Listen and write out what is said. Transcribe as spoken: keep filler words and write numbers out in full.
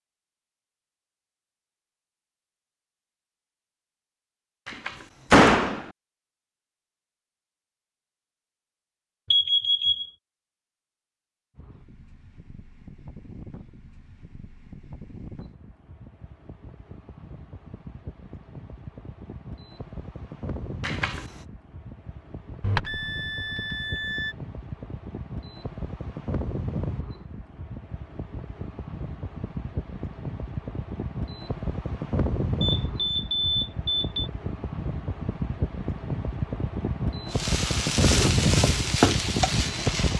(no speech)